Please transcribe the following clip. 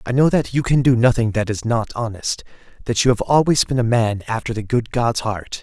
I know that you can do nothing that is not honest, that you have always been a man after the good God's heart.